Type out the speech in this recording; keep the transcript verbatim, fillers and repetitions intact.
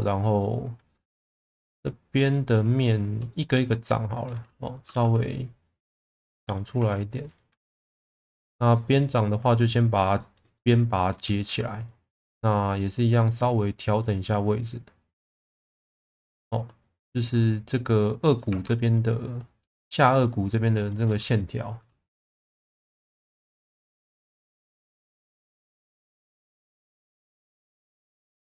然后这边的面一个一个长好了哦，稍微长出来一点。那边长的话，就先把它边把它接起来。那也是一样，稍微调整一下位置。哦，就是这个顎骨这边的下颚骨这边的这个线条。